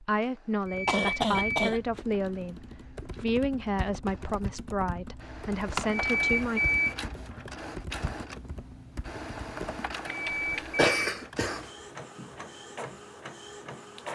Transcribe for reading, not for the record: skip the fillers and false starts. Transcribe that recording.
I acknowledge that I carried off Leoline, viewing her as my promised bride, and have sent her to my...